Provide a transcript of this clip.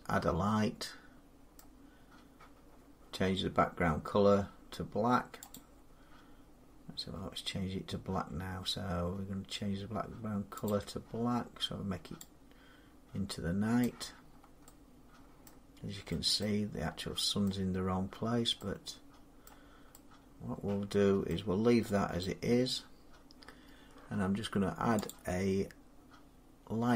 add a light, change the background colour to black. So let's change it to black now. So we're going to change the background colour to black, so I'll make it into the night. As you can see, the actual sun's in the wrong place, but what we'll do is we'll leave that as it is, and I'm just going to add a light